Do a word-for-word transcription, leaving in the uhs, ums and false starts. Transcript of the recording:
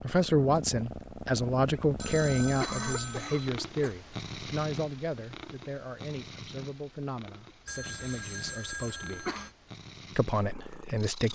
Professor Watson has a logical carrying out of his behaviorist theory, denies altogether that there are any observable phenomena such as images are supposed to be. Capon it, and this dick